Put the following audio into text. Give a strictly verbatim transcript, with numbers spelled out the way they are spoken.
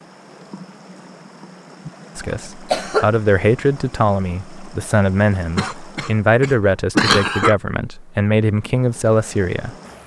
out of their hatred to Ptolemy, the son of Menhem, invited Aretas to take the government, and made him king of Celesyria.